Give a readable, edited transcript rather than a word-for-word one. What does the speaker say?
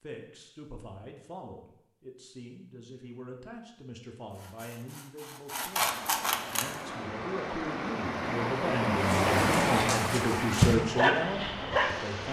Fix, stupefied, followed. It seemed as if he were attached to Mr. Fogg by an invisible thread. Next, however, appeared to search it out.